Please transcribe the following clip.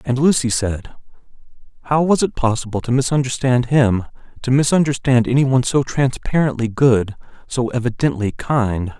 And Lucy said, "How was it possible to misunderstand him, to misunderstand anyone so transparently good, so evidently kind?"